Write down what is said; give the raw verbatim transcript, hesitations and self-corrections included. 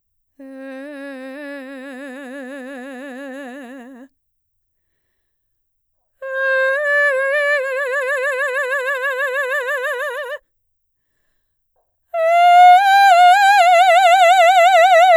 (no speech)